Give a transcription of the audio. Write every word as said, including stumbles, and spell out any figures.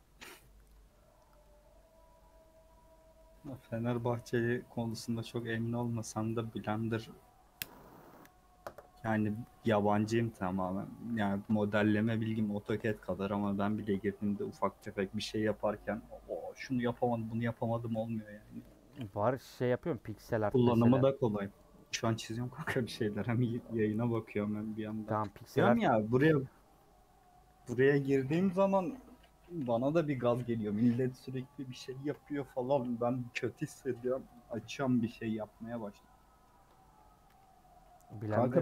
Fenerbahçe konusunda çok emin olmasam da Blender yani yabancıyım tamamen. Yani modelleme bilgim AutoCAD kadar ama ben bile girdiğimde ufak tefek bir şey yaparken o şunu yapamadım bunu yapamadım olmuyor yani. Var şey yapıyorum piksel art. Kullanımı mesela da kolay. Şu an çiziyorum kanka bir şeyler hem yayına bakıyorum hem bir yandan. Tamam piksel art. Ya buraya buraya girdiğim zaman bana da bir gaz geliyor. Millet sürekli bir şey yapıyor falan. Ben kötü hissediyorum. Açıyorum bir şey yapmaya başladım. Kanka